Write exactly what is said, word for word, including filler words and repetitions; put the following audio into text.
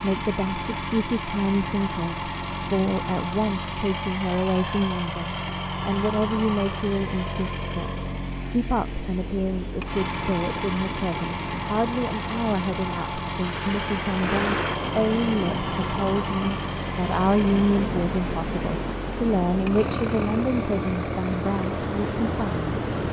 make the best excuses Tom can think for at once taking her away from London, and whatever you may feel in secret, keep up an appearance of good spirits in her presence. Hardly an hour had elapsed since Missus St. John's own lips had told me that our union was impossible, to learn in which of the London prisons Van Brandt was confined.